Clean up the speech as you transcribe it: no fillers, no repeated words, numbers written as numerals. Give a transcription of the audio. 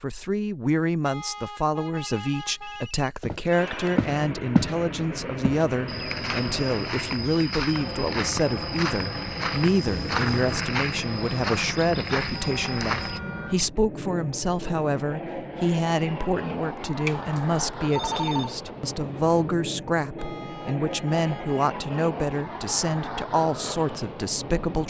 For 3 weary months the followers of each attack the character and intelligence of the other, until, if you really believed what was said of either, neither, in your estimation, would have a shred of reputation left. He spoke for himself, however. He had important work to do, and must be excused. Just a vulgar scrap, in which men who ought to know better descend to all sorts of despicable